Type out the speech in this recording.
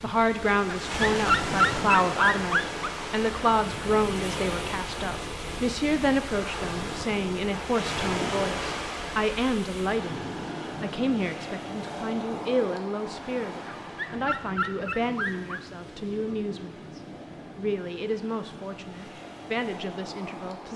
The hard ground was torn up by a plough of adamant, and the clods groaned as they were cast up. Monsieur then approached them, saying in a hoarse-toned voice, "I am delighted. I came here expecting to find you ill and low-spirited, and I find you abandoning yourself to new amusements. Really, it is most fortunate. Advantage of this interval